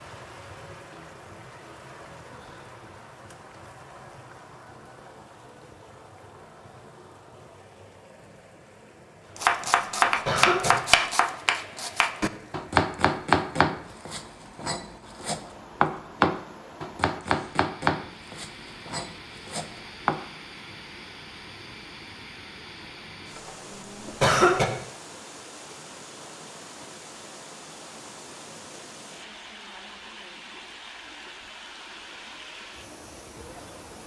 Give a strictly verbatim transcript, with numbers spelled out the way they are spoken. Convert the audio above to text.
(no speech)